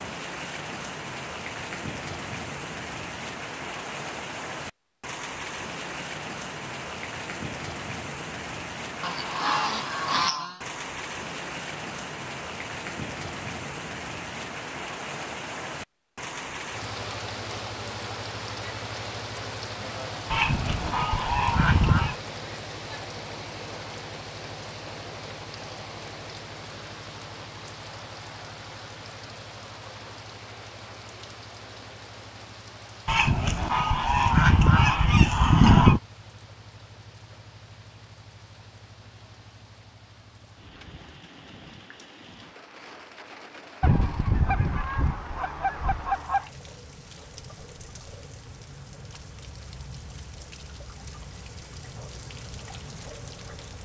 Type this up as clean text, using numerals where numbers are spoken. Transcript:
(no speech)